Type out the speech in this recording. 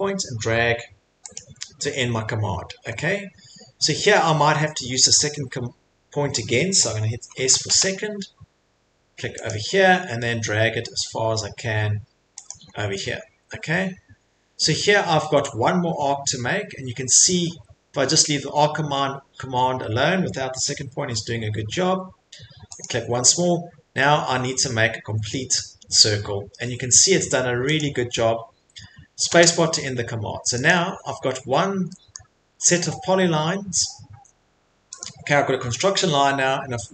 point and drag to end my command. Okay, so here I might have to use the second point again, so I'm going to hit S for second, click over here, and then drag it as far as I can over here. Okay, so here I've got one more arc to make, and you can see if I just leave the arc command alone without the second point, it's doing a good job. Click once more. Now I need to make a complete circle, and you can see it's done a really good job. Spacebar to end the command. So now I've got one set of polylines. Okay, I've got a construction line now, and